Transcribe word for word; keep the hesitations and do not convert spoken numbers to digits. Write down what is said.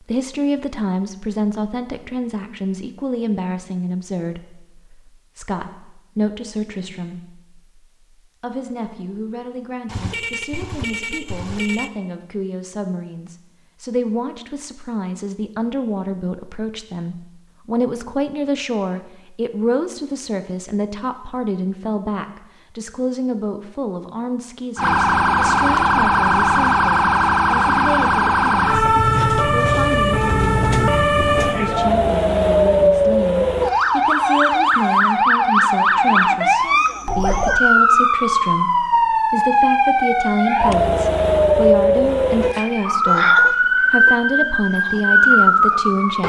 The history of the times presents authentic transactions equally embarrassing and absurd. Scott, note to Sir Tristram. Of his nephew, who readily granted, the student and his people knew nothing of Coo ee oh's submarines, so they watched with surprise as the underwater boat approached them. When it was quite near the shore, it rose to the surface and the top parted and fell back, disclosing a boat full of armed skeezers. A strange method was sent for, and conveyed to the palace, where finding the whose champion had slain, he concealed his name and called himself Tramtris. Yet the tale of Sir Tristram is the fact that the Italian poets, Boiardo and Ariosto, have founded upon it the idea of the two enchanted